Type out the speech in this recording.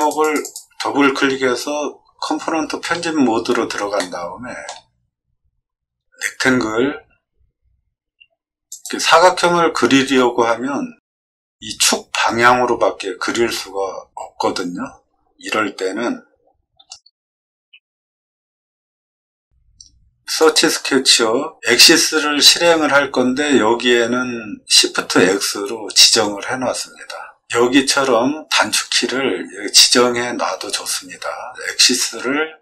을 더블 클릭해서 컴포넌트 편집 모드로 들어간 다음에 렉탱글 사각형을 그리려고 하면 이 축 방향으로밖에 그릴 수가 없거든요. 이럴 때는 서치 스케치어 엑시스를 실행을 할 건데 여기에는 Shift X로 지정을 해 놨습니다. 여기처럼 단축키를 지정해 놔도 좋습니다. 엑시스를